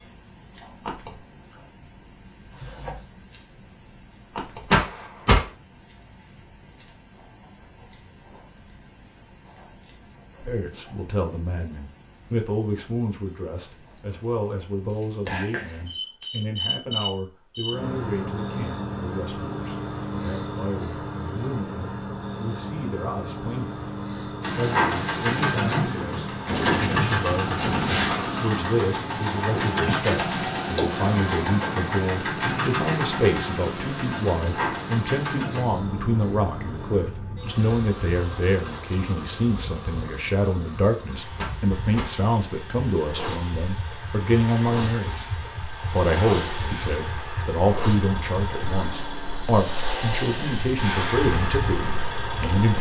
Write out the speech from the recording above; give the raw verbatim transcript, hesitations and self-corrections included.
Parrots will tell the madmen, with Ulrich's wounds were dressed, as well as with those of the eight men, and in half an hour they were on their way to the camp of the rescuers. At fire and illuminated, you would see their eyes plainly. Presently, when they found themselves, towards this is directed their steps, and finally they reached the door. They found a space about two feet wide and ten feet long between the rock and the cliff. Just knowing that they are there and occasionally seeing something like a shadow in the darkness and the faint sounds that come to us from them are getting on my nerves. But I hope, he said, that all three don't charge at once. Our and show communications of great antiquity and